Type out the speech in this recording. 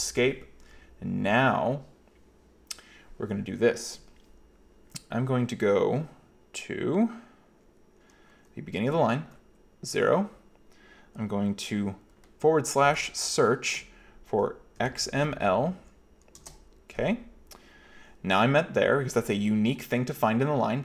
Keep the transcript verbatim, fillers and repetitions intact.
escape. And now we're going to do this. I'm going to go to the beginning of the line, zero. I'm going to forward slash search for X M L. Okay. Now I'm at there because that's a unique thing to find in the line.